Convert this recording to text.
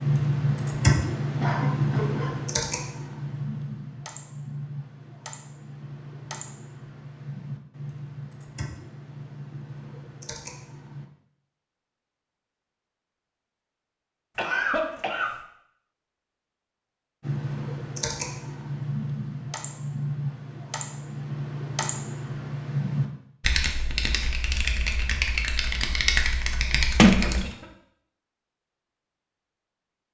(no speech)